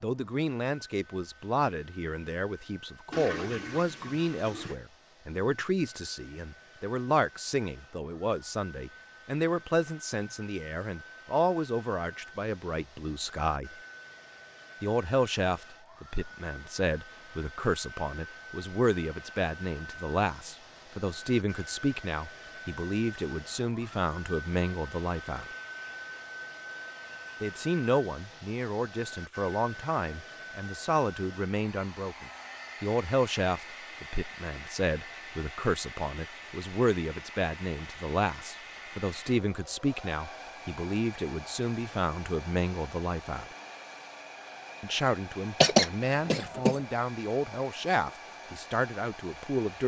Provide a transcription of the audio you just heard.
Though the green landscape was blotted here and there with heaps of coal, it was green elsewhere, and there were trees to see, and there were larks singing, though it was Sunday, and there were pleasant scents in the air, and all was overarched by a bright blue sky. The old hell shaft, the pitman said, with a curse upon it, was worthy of its bad name to the last, for though Stephen could speak now, he believed it would soon be found to have mangled the life out. They had seen no one, near or distant, for a long time, and the solitude remained unbroken. The old hell shaft, the pitman said, with a curse upon it, was worthy of its bad name to the last, for though Stephen could speak now, he believed it would soon be found to have mangled the life out. And shouting to him that a man had fallen down the old hell shaft, he started out to a pool of dirt